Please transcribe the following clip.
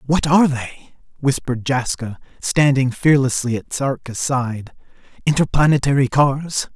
"What are they?" whispered Jaska, standing fearlessly at Sarka's side. "Interplanetary cars?